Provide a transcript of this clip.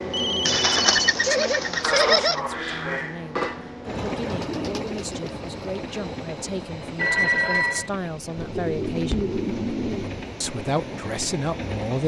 Jump I had taken from the top of one of the stiles on that very occasion. Without dressing up more than